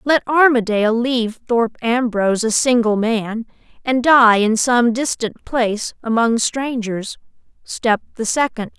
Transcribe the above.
Let Armadale leave Thorpe Ambrose a single man, and die in some distant place among strangers. Step the 2nd.